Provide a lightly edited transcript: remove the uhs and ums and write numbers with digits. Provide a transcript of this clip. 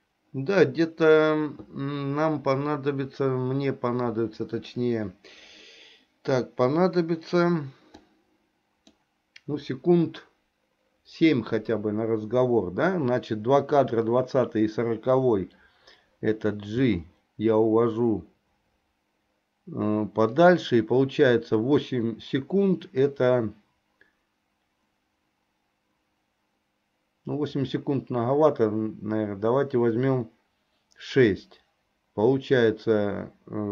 Да, где-то мне понадобится, точнее, так, понадобится, ну, секунд 7 хотя бы на разговор, да, значит, 2 кадра, 20 и 40, это G, я увожу подальше, и получается 8 секунд, это, ну, 8 секунд многовато, наверное, давайте возьмем 6, получается